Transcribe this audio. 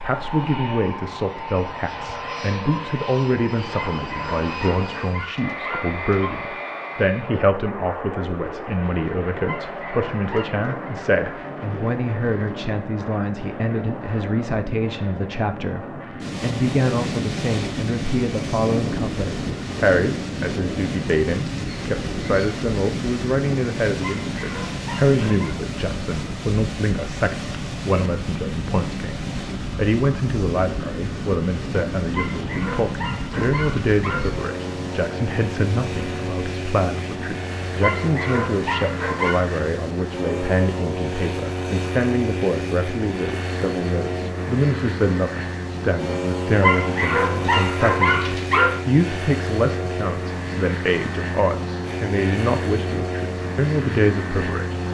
Hats were given way to soft felt hats, and boots had already been supplemented by broad strong shoes called brogues. Then he helped him off with his wet and muddy overcoat, pushed him into a chair, and said, and when he heard her chant these lines, he ended his recitation of the chapter, and began also to sing, and repeated the following couplet. Harry, as his duty bade him, kept beside his general, who was riding near the head of the infantry. Harry knew that Jackson would not linger a second when a messenger in points came, and he went into the library, where the minister and the general were talking. During all the days of preparation, Jackson had said nothing about his plan of retreat. Jackson turned to a shelf of the library on which lay pen, ink, and paper, and standing before it rapidly wrote several notes. The minister said nothing, standing and staring at the general and fascinated. Youth takes less account than age of odds, and they did not wish to retreat. During all the days of preparation,